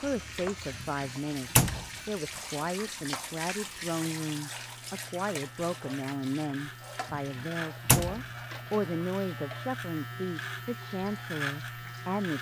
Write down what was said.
For a space of 5 minutes, there was quiet in the crowded throne room, a quiet broken now and then by a veiled floor or the noise of shuffling feet, the Chancellor, and the